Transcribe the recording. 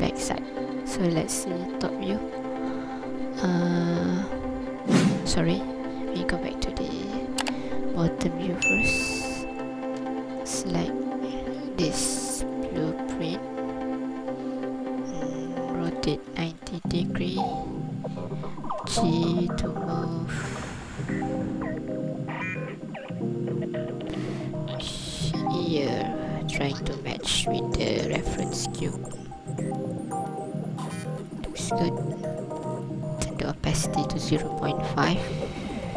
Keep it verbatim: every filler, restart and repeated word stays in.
back side. So let's see top view. Uh, sorry, we go back to the bottom view first. Select this blueprint, mm, rotate ninety degree, G to move, here trying to match with the reference cube. Looks good. Turn the opacity to zero point five.